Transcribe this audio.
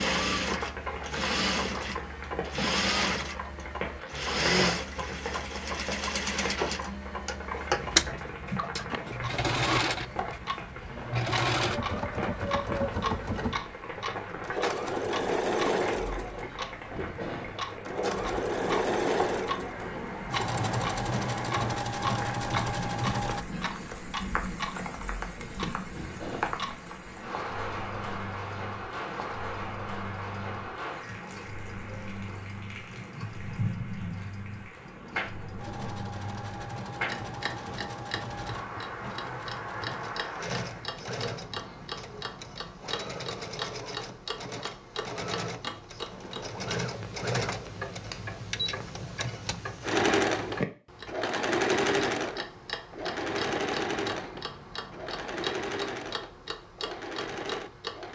(no speech)